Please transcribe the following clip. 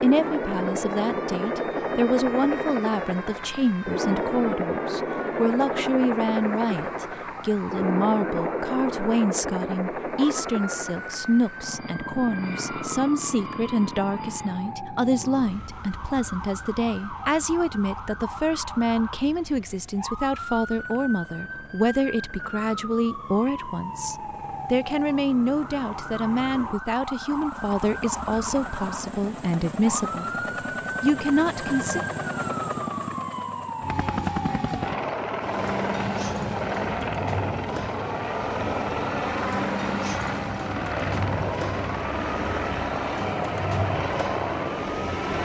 In every palace of that date there was a wonderful labyrinth of chambers and corridors, where luxury ran riot, gilded marble, carved wainscoting, Eastern silks, nooks and corners, some secret and dark as night, others light and pleasant as the day. As you admit that the first man came into existence without father or mother, whether it be gradually or at once, there can remain no doubt that a man without a human father is also possible and admissible. You cannot consider